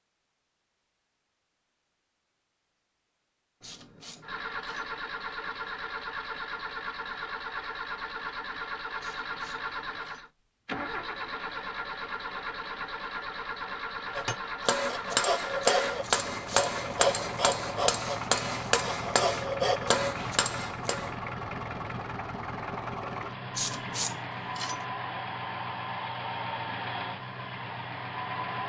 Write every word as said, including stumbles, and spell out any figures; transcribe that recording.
(no speech)